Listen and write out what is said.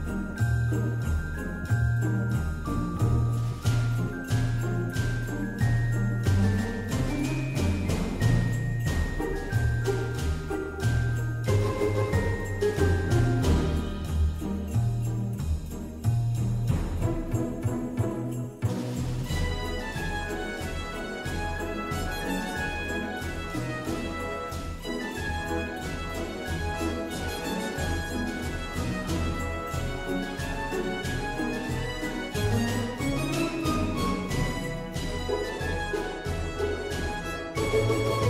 (no speech)